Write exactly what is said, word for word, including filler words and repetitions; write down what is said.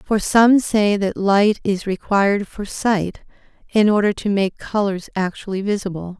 For some say that light is required for sight in order to make colors actually visible.